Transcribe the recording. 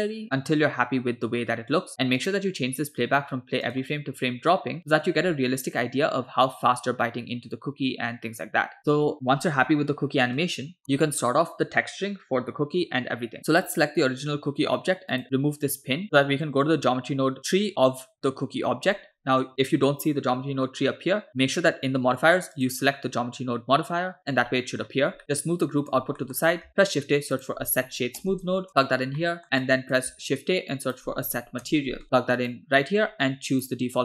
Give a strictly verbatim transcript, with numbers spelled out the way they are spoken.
until you're happy with the way that it looks, and make sure that you change this playback from play every frame to frame dropping so that you get a realistic idea of how fast you're biting into the cookie and things like that. So once you're happy with the cookie animation, you can start off the texturing for the cookie and everything. So let's select the original cookie object and remove this pin so that we can go to the geometry node tree of the cookie object. Now, if you don't see the geometry node tree appear, make sure that in the modifiers, you select the geometry node modifier, and that way it should appear. Just move the group output to the side, press Shift A, search for a set shade smooth node, plug that in here, and then press Shift A and search for a set material. Plug that in right here and choose the default